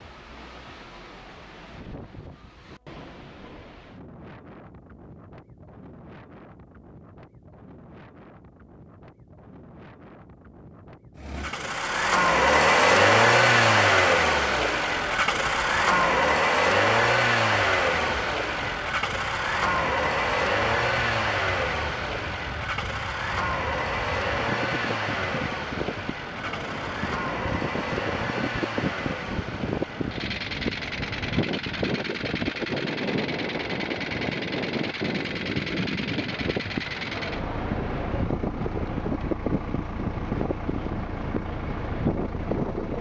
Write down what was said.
(no speech)